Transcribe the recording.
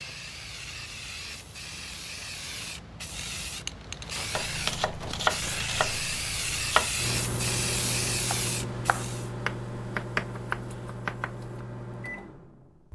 (no speech)